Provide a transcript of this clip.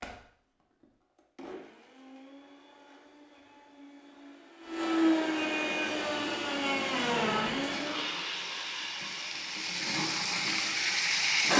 (no speech)